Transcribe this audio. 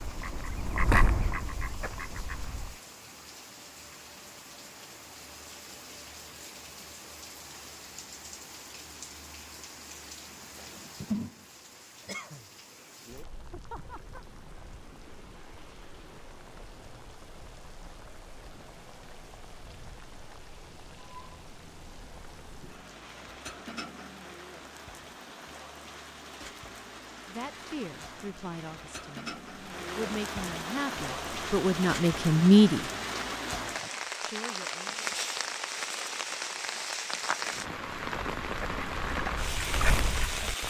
That fear, replied Augustine, would make him unhappy, but would not make him needy.